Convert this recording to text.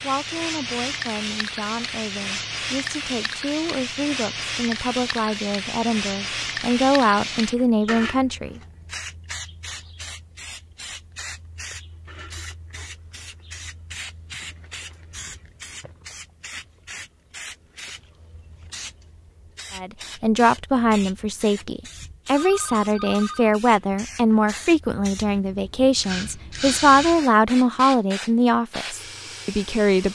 Walter and a boyfriend named John Irving used to take 2 or 3 books from the public library of Edinburgh and go out into the neighboring country. And dropped behind them for safety. Every Saturday in fair weather, and more frequently during the vacations, his father allowed him a holiday from the office. He'd be carried